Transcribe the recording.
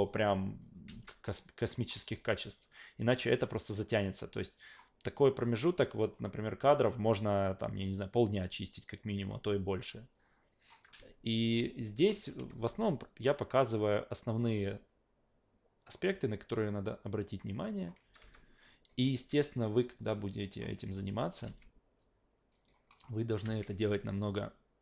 прям космических качеств. Иначе это просто затянется. То есть такой промежуток, вот, например, кадров можно, там, я не знаю, полдня очистить как минимум, а то и больше. И здесь в основном я показываю основные аспекты, на которые надо обратить внимание. И, естественно, вы, когда будете этим заниматься, вы должны это делать намного